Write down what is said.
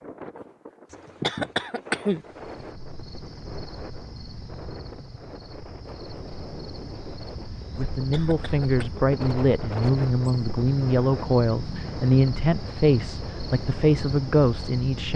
With the nimble fingers brightly lit and moving among the gleaming yellow coils, and the intent face like the face of a ghost in each